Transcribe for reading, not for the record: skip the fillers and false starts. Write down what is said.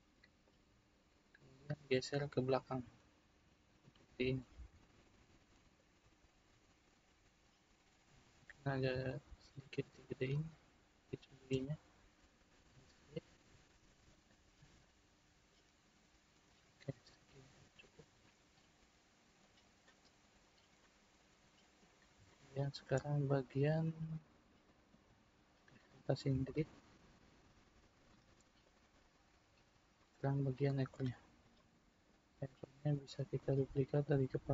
Kemudian geser ke belakang seperti ini. Karena ada sedikit digedein kecurinya. Oke, cukup. Kemudian sekarang bagian atasin dikit. Sekarang bagian ekornya bisa kita duplikat dari kepala.